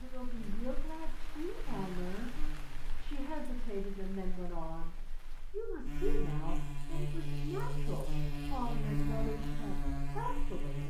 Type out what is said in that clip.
It'll be real glad too, Elmer. She hesitated and then went on. You must see now that it was natural. All my brothers have calculated.